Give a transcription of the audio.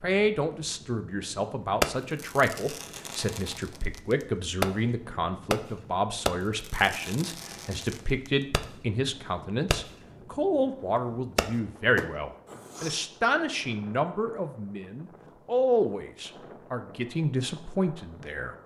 "Pray don't disturb yourself about such a trifle," said Mr. Pickwick, observing the conflict of Bob Sawyer's passions as depicted in his countenance. "Cold water will do you very well. An astonishing number of men always are getting disappointed there.